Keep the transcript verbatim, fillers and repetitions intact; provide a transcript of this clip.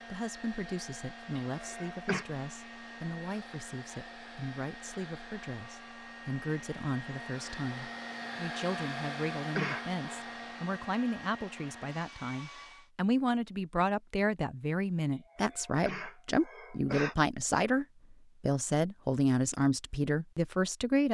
The husband produces it from the left sleeve of his dress, and the wife receives it from the right sleeve of her dress and girds it on for the first time. We children had wriggled into the fence and were climbing the apple trees by that time, and we wanted to be brought up there that very minute. "That's right. Jump, you little pint of cider," Bill said, holding out his arms to Peter. "The first to greet